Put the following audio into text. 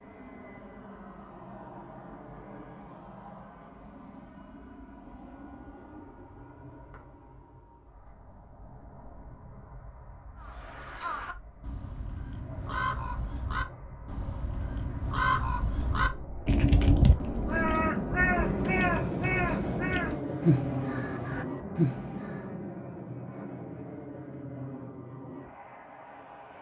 (no speech)